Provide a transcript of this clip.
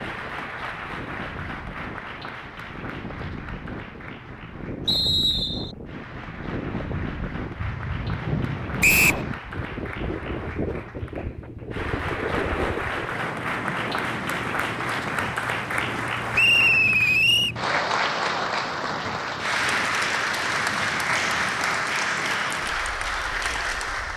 (no speech)